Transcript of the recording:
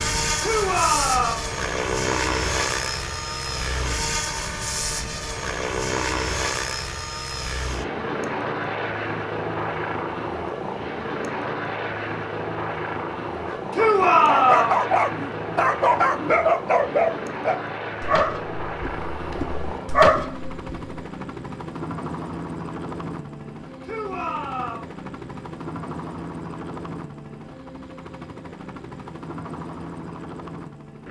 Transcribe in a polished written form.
(no speech)